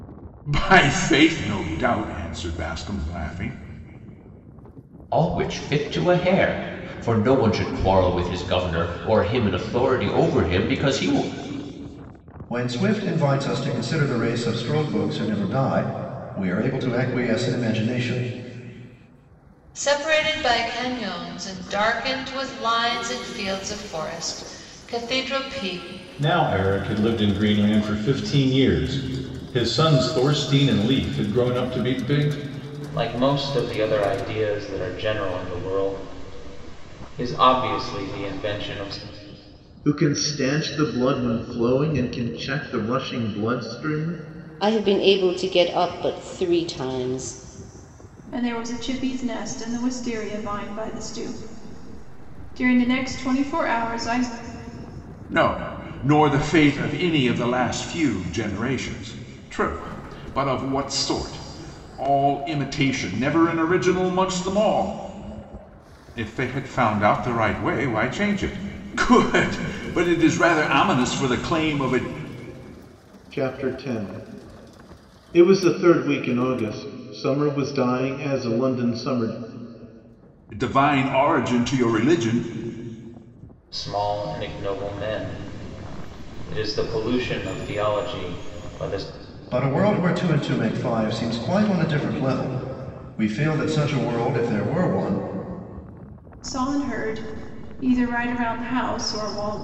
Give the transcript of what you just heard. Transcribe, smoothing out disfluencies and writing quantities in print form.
By faith, no doubt, answered Bascom, laughing. All which fit to a hair, for no one should quarrel with his governor, or him in authority over him, because he will. When Swift invites us to consider the race of Strollfolks who never die, we are able to acquiesce in imagination. Separated by canyons and darkened with lines and fields of forest, Cathedral Peak. Now Eric had lived in Greenland for 15 years. His sons Thorstein and Leif had grown up to be big. Like most of the other ideas that are general in the world, is obviously the invention of someone who can stanch the blood when flowing and can check the rushing bloodstream. I have been able to get up but 3 times. And there was a chippy's nest in the wisteria vine by the stoop. During the next 24 hours No, nor the fate of any of the last few generations. True, but of what sort? All imitation, never an original amongst them all. If they had found out the right way, why change it? Good, but it is rather ominous for the claim of it. Chapter 10. It was the 3rd week in August. Summer was dying as a London summer. Divine origin to your religion. Small and ignoble men. It is the pollution of theology by this. But a world where 2 and 2 make 5 seems quite on a different level. We feel that such a world, if there were one, saw and heard, either right around the house or a wall